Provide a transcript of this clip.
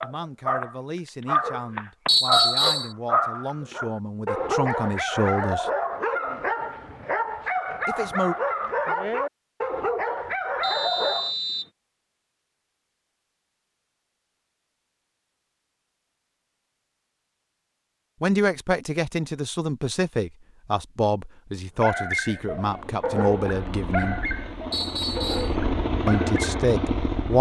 The man carried a valise in each hand, while behind him walked a longshoreman with a trunk on his shoulders. If it's When do you expect to get into the Southern Pacific? Asked Bob as he thought of the secret map Captain Obed had given him. Pointed stick.